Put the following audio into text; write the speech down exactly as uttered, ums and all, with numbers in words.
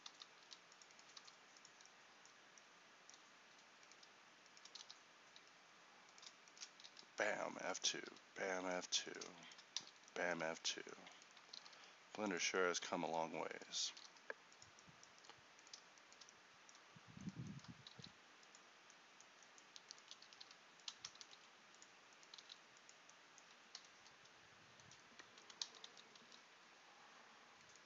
Bam, F two, bam, F two, bam, F two. Blender sure has come a long ways.